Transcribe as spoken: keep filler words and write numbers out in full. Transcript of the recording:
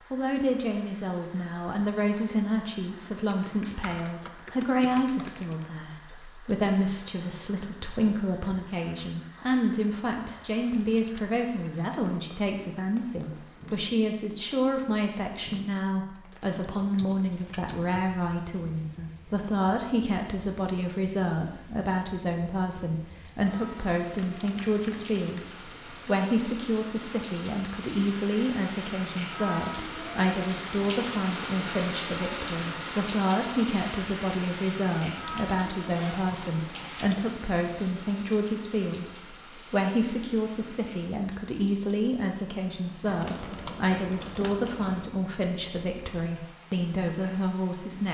Although dear Jane is old now, and the roses in her cheeks have long since paled, her grey eyes are still there, with their mischievous little twinkle upon occasion; and, in fact, Jane can be as provoking as ever when she takes a fancy, for she is as sure of my affection now as upon the morning of that rare ride to Windsor. The third he kept as a body of reserve about his own person, and took post in Saint George's Fields, where he secured the city, and could easily, as occasion served, either restore the front or finish the victory. The third he kept as a body of reserve about his own person, and took post in Saint George's Fields, where he secured the city, and could easily, as occasion served, either restore the front or finish the victory. Leaned over her horse's neck